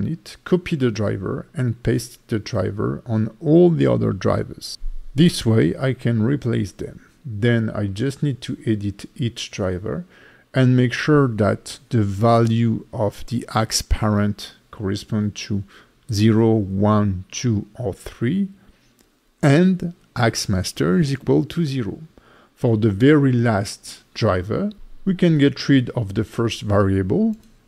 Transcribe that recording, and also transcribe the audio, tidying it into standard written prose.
it, copy the driver and paste the driver on all the other drivers. This way I can replace them. Then I just need to edit each driver and make sure that the value of the axe parent corresponds to 0, 1, 2, or 3, and axe master is equal to 0. For the very last driver, we can get rid of the first variable